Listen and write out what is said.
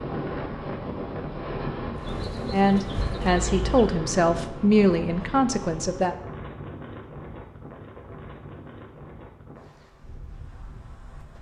And, as he told himself, merely in consequence of that.